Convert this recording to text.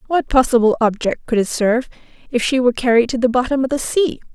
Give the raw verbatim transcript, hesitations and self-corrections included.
What possible object could it serve if she were carried to the bottom of the sea?